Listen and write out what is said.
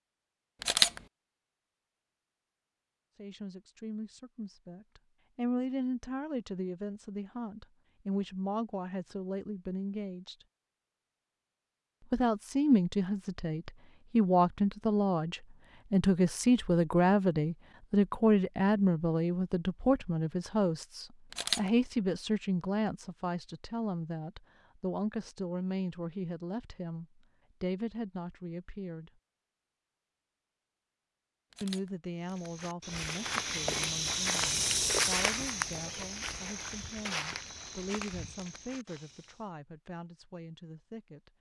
Station was extremely circumspect, and related entirely to the events of the hunt in which Magua had so lately been engaged. Without seeming to hesitate, he walked into the lodge, and took his seat with a gravity that accorded admirably with the deportment of his hosts. A hasty but searching glance sufficed to tell him that, though Uncas still remained where he had left him, David had not reappeared. He knew that the animal was often domesticated among Indians, followed the example of his companion, believing that some favorite of the tribe had found its way into the thicket